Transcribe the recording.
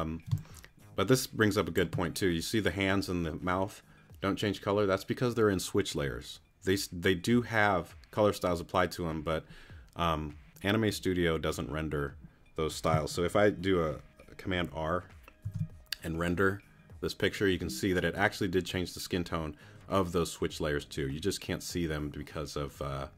But this brings up a good point too. You see the hands and the mouth don't change color. That's because they're in switch layers. They do have color styles applied to them, but Anime Studio doesn't render those styles. So if I do a Command R and render this picture, you can see that it actually did change the skin tone of those switch layers too. You just can't see them because of